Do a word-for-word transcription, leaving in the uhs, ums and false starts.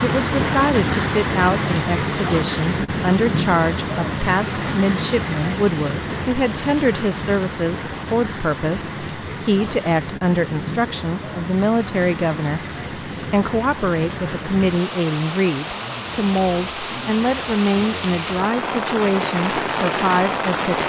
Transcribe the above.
It was decided to fit out an expedition under charge of past midshipman Woodward, who had tendered his services for the purpose, he to act under instructions of the military governor and cooperate with the committee aiding Reed to mold and let it remain in a dry situation for five or six